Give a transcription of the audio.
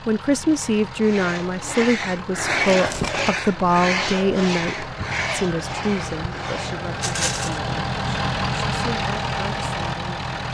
When Christmas Eve drew nigh, my silly head was full of the ball day and night. It seemed as treason that she left her house. She soon had